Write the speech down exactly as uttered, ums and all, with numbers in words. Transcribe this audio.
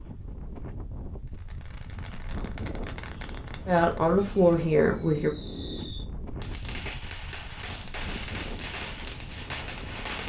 Out on the floor here with your